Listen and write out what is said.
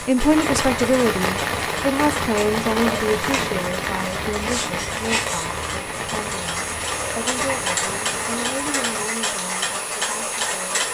In point of respectability, it has claims only to be appreciated by the ambitious middle-class of London.